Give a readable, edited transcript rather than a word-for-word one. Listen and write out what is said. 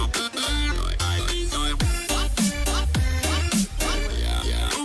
(no speech)